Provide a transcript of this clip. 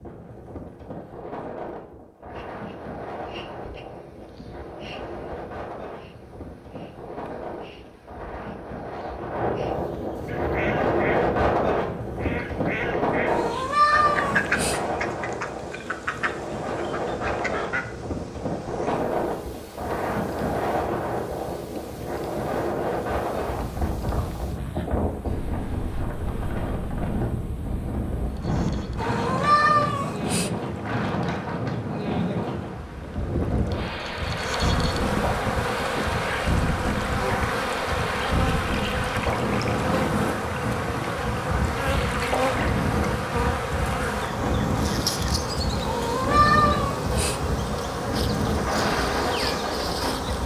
(no speech)